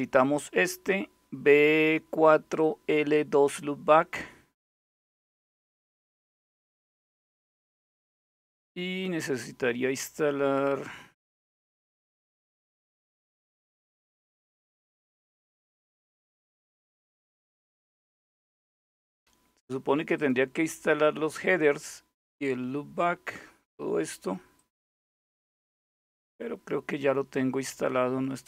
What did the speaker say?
Necesitamos este B4L2 loopback. Y necesitaría instalar se supone que tendría que instalar los headers y el loopback, todo esto, pero creo que ya lo tengo instalado, no es